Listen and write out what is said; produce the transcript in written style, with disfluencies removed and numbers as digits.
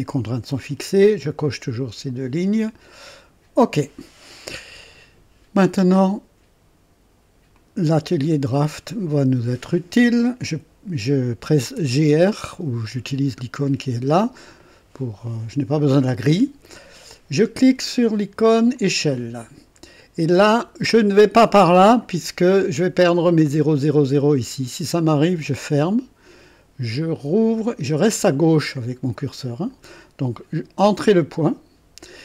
Les contraintes sont fixées, je coche toujours ces 2 lignes. OK. Maintenant, l'atelier draft va nous être utile. Je presse GR, ou j'utilise l'icône qui est là, je n'ai pas besoin de la grille. Je clique sur l'icône échelle. Et là, je ne vais pas par là, puisque je vais perdre mes 0,00 ici. Si ça m'arrive, je ferme. Je rouvre, je reste à gauche avec mon curseur. Donc, entrer le point.